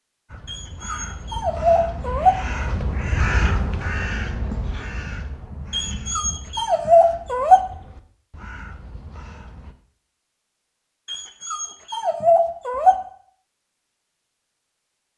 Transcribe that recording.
(no speech)